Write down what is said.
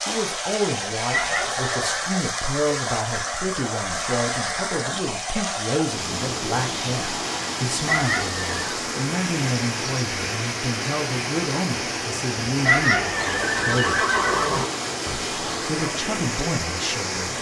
She was all in white, with a string of pearls about her pretty white throat and a couple of little pink roses in her black hair. He smiled a little, imagining pleasure, and he can tell the good omen to see the new moon. There was a chubby boy on his shoulder.